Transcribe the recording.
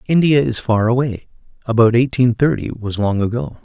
India is far away. About 1830 was long ago.